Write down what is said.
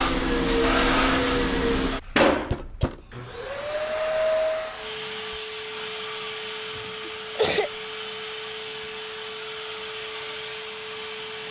(no speech)